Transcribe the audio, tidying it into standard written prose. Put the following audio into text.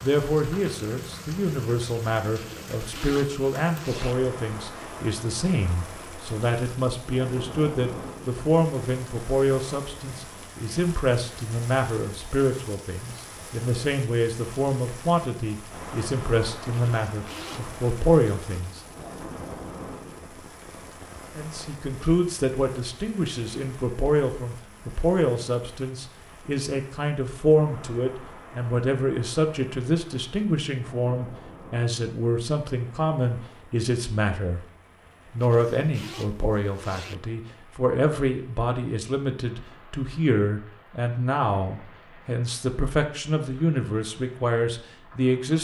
Therefore, he asserts the universal matter of spiritual and corporeal things is the same, so that it must be understood that the form of incorporeal substance is impressed in the matter of spiritual things, in the same way as the form of quantity is impressed in the matter of corporeal things. Hence he concludes that what distinguishes incorporeal from corporeal substance is a kind of form to it, and whatever is subject to this distinguishing form, as it were something common, is its matter, nor of any corporeal faculty, for every body is limited to here and now. Hence the perfection of the universe requires the existence